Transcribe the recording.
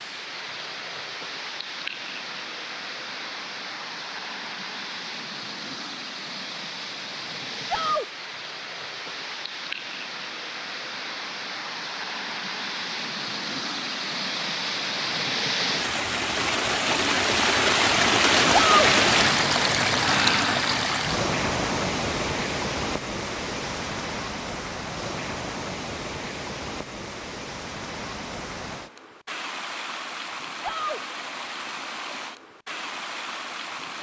(no speech)